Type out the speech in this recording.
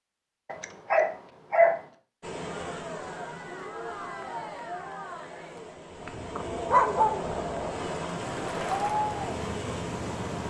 (no speech)